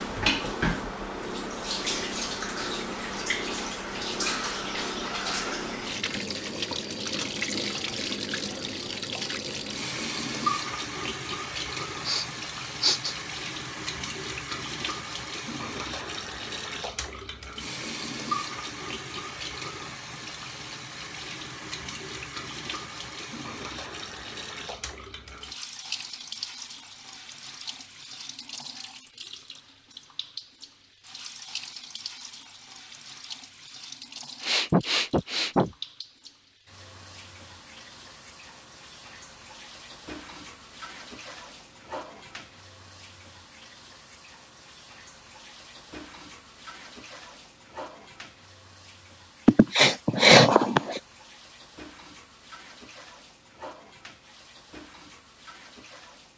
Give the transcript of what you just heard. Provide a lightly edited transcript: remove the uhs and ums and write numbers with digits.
(no speech)